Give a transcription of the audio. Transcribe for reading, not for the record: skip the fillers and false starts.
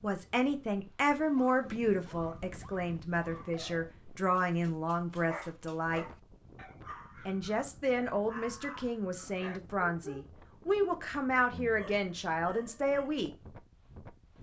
"Was anything ever more beautiful?" exclaimed Mother Fisher, drawing in long breaths of delight. And just then old Mr. King was saying to Phronsie, "We will come out here again, child, and stay a week."